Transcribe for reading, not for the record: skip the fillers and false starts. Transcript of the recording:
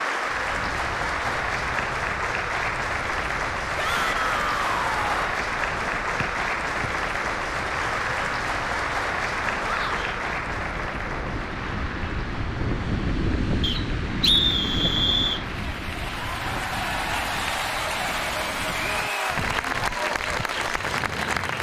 (no speech)